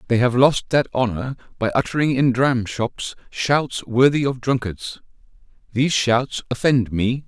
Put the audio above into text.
They have lost that honour by uttering in dram shops shouts worthy of drunkards. These shouts offend me,